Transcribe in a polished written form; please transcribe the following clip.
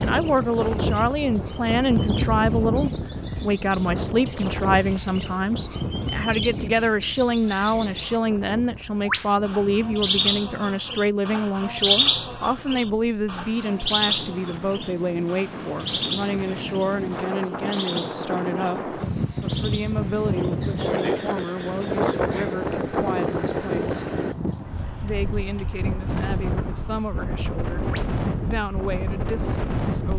I work a little, Charlie, and plan and contrive a little. Wake out of my sleep contriving sometimes. How to get together a shilling now and a shilling then that shall make father believe you are beginning to earn a stray living along shore. Often they believe this beat and plash to be the boat they lay in wait for, running in ashore, and again they would start it up. But for the immobility with which the informer, well used to the river, kept quiet in his place, vaguely indicating Miss Abby with his thumb over his shoulder, down away at a distance,